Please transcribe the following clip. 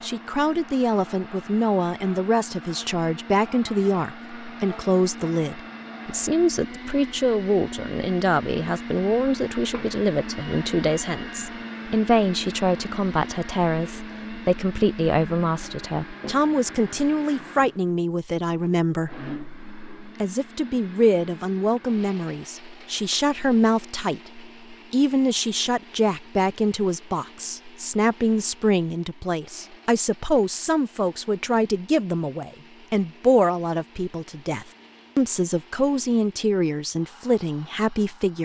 She crowded the elephant with Noah and the rest of his charge back into the ark and closed the lid. It seems that the preacher Walton in Derby has been warned that we shall be delivered to him 2 days hence. In vain she tried to combat her terrors. They completely overmastered her. Tom was continually frightening me with it, I remember. As if to be rid of unwelcome memories, she shut her mouth tight, even as she shut Jack back into his box, snapping the spring into place. I suppose some folks would try to give them away and bore a lot of people to death. Glimpses of cozy interiors and flitting, happy figures.